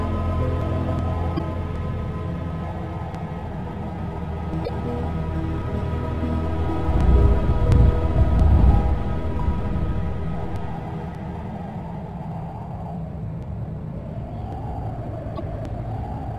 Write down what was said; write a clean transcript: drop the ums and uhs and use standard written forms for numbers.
(no speech)